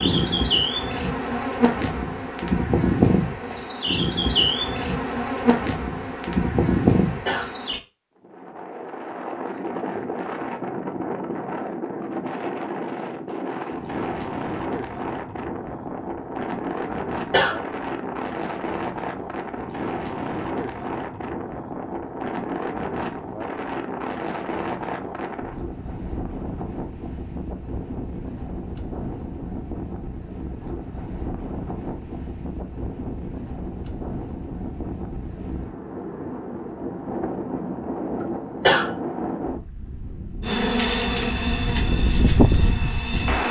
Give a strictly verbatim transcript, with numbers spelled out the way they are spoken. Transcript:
(no speech)